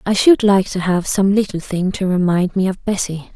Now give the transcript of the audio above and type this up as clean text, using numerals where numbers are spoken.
I should like to have some little thing to remind me of Bessie.